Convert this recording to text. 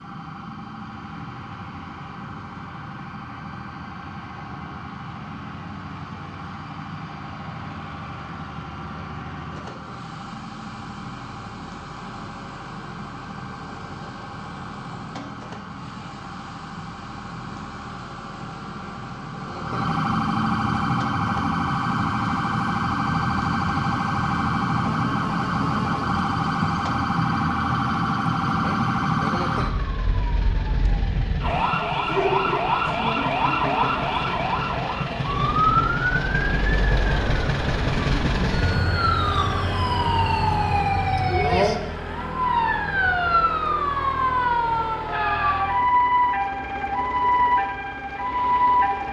(no speech)